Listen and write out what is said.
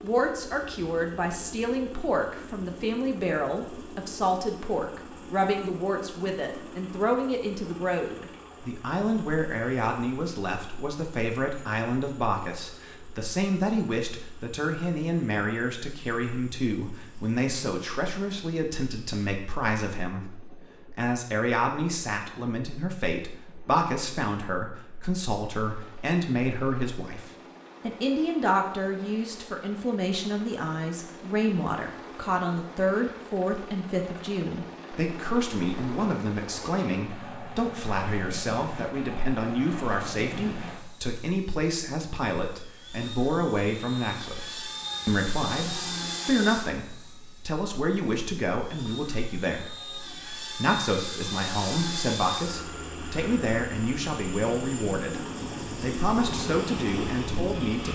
Warts are cured by stealing pork from the family barrel of salted pork, rubbing the warts with it, and throwing it into the road. The island where Ariadne was left was the favorite island of Bacchus, the same that he wished the Tyrrhenian mariners to carry him to, when they so treacherously attempted to make prize of him. As Ariadne sat lamenting her fate, Bacchus found her, consoled her, and made her his wife. An Indian doctor used for inflammation of the eyes rainwater, caught on the 3rd, 4th, and 5th of June. They cursed me, and one of them, exclaiming, "Don't flatter yourself that we depend on you for our safety," took any place as pilot, and bore away from Naxos. And replied, "Fear nothing. Tell us where you wish to go, and we will take you there." "Naxos is my home," said Bacchus. "Take me there, and you shall be well rewarded." They promised so to do, and told me to